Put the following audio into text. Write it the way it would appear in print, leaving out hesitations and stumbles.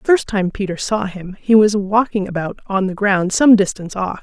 First time Peter saw him, he was walking about on the ground some distance off.